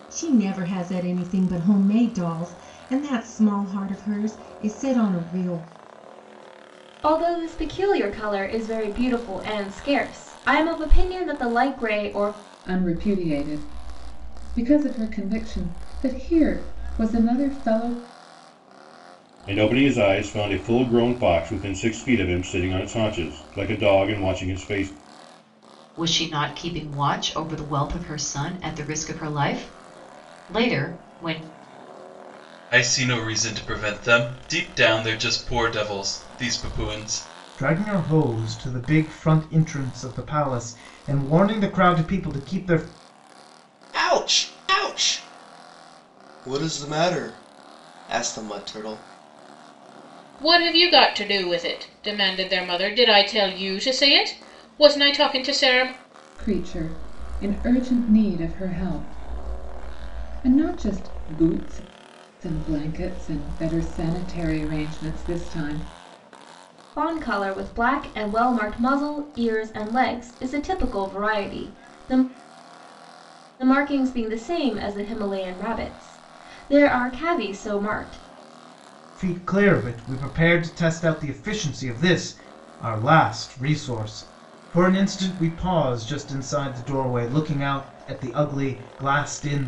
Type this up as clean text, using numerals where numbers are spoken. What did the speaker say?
She never has had anything but homemade dolls, and that small heart of hers is set on a real. Although this peculiar color is very beautiful and scarce, I am of opinion that the light gray or unrepudiated, because of her conviction that here was another fellow. And opening his eyes, found a full-grown fox within 6 feet of him, sitting on its haunches, like a dog, and watching his face. Was she not keeping watch over the wealth of her son at the risk of her life? Later, when... I see no reason to prevent them. Deep down, they're just poor devils, these Papuans. Dragging our hose to the big front entrance of the palace and warning the crowd of people to keep their... Ouch! Ouch! What is the matter? Asked the Mud Turtle. What have you got to do with it? Demanded their mother. Did I tell you to say it? Wasn't I talking to Sarah? Creature, in urgent need of her help. And not just boots and blankets and better sanitary arrangements this time. Fawn color with black and well-marked muzzle, ears, and legs is a typical variety, the markings being the same as the Himalayan rabbits. There are cavies so marked. Feet clear of it, we prepared to test out the efficiency of this, our last resource. For an instant we paused just inside the doorway, looking out at the ugly, glassed-in